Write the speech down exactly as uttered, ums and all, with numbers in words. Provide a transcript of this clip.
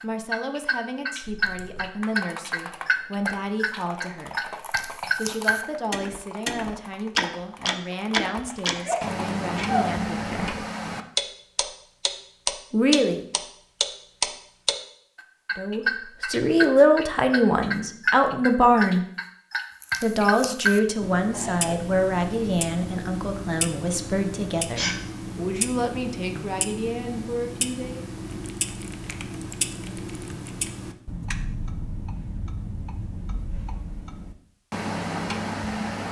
Marcella was having a tea party up in the nursery when Daddy called to her. So she left the dollies sitting around the tiny table and ran downstairs carrying Raggedy Ann with her. Really? Those three little tiny ones out in the barn. The dolls drew to one side where Raggedy Ann and Uncle Clem whispered together. Would you let me take Raggedy Ann for a few days?